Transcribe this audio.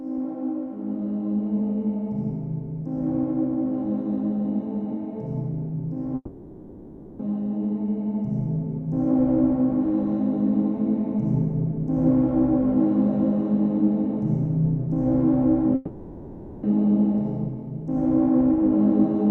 (no speech)